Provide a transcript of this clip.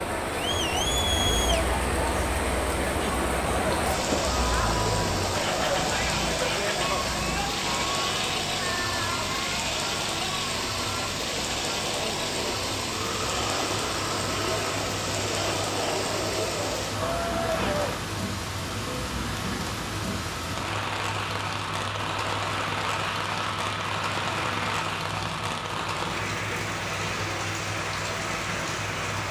(no speech)